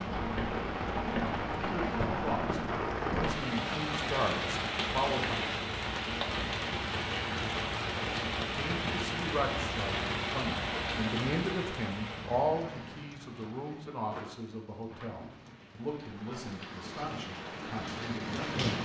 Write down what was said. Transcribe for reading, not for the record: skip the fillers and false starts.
And demanded of him all the keys of the rooms and offices of the hotel. Looked and listened with astonishment.